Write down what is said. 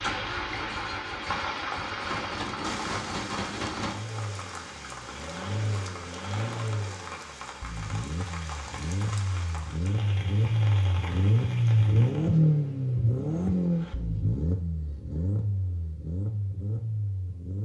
(no speech)